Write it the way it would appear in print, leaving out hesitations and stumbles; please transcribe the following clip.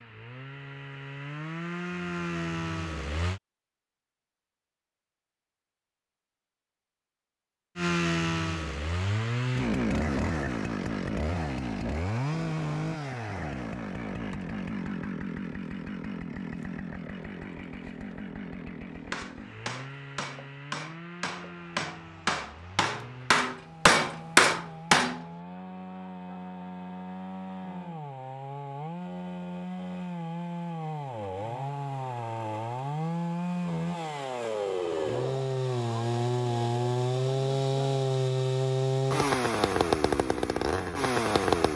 (no speech)